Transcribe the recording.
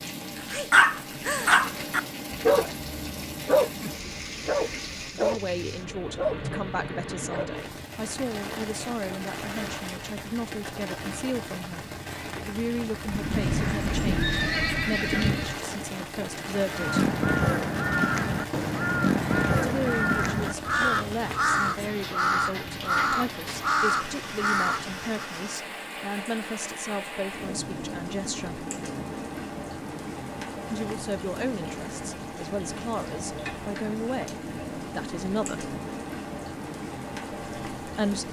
Away in short to come back better Sunday. I saw with a sorrow and apprehension which I could not altogether conceal from her. The weary look in her face had never changed, never diminished since I had first observed it. The delirium which was more or less an invariable result of typhus is particularly marked in her case, and manifests itself both by speech and gesture. And you will serve your own interests, as well as Clara's, by going away. That is another. And